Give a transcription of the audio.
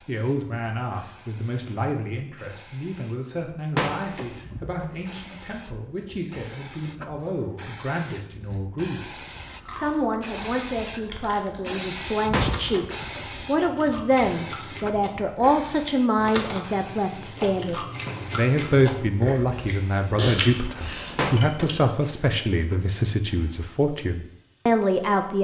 The old man asked with the most lively interest, and even with a certain anxiety, about an ancient temple, which he said had been of old the grandest in all Greece. Someone had once asked me privately with blanched cheeks what it was then that after all such a mind as that left standing. They had both been more lucky than their brother Jupiter, who had to suffer specially the vicissitudes of fortune. Family out the